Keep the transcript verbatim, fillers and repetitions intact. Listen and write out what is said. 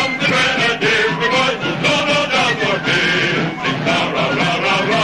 (no speech)